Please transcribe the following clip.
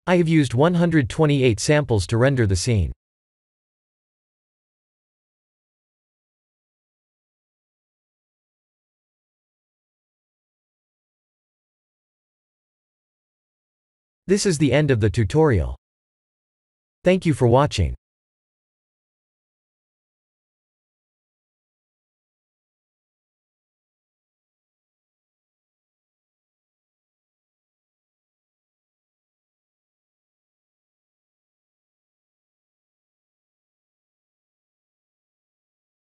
I have used 128 samples to render the scene. This is the end of the tutorial. Thank you for watching.